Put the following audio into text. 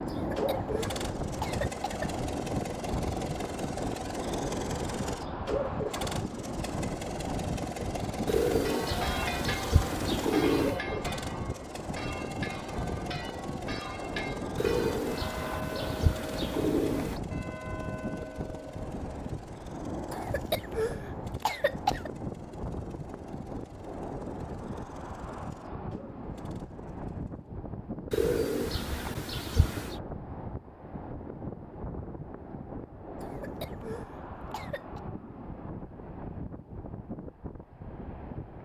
(no speech)